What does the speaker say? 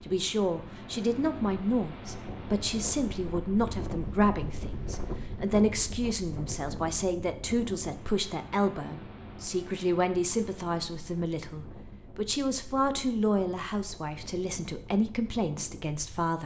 To be sure, she did not mind noise, but she simply would not have them grabbing things, and then excusing themselves by saying that Tootles had pushed their elbow. Secretly Wendy sympathized with them a little, but she was far too loyal a housewife to listen to any complaints against Father.